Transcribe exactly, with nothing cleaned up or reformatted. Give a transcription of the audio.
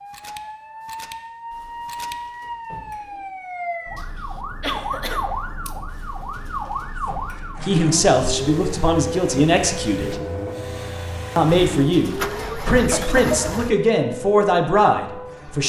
He himself should be looked upon as guilty and executed. Not made for you. Prince, prince, look again for thy bride, for